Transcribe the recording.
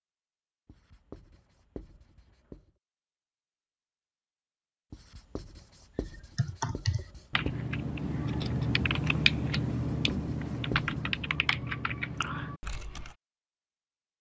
(no speech)